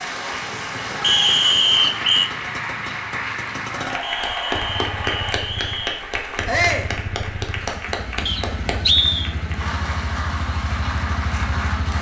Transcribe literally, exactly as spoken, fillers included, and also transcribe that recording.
Hey!